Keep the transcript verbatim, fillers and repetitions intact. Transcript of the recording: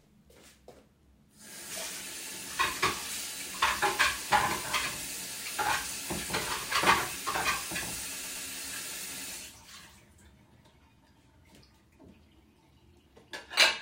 (no speech)